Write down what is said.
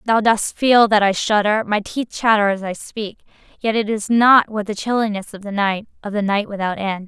Thou dost feel that I shudder, my teeth chatter as I speak, yet it is not with the chilliness of the night without end.